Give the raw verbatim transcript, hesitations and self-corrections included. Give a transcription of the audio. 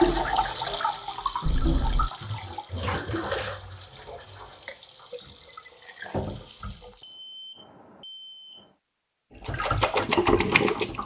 (no speech)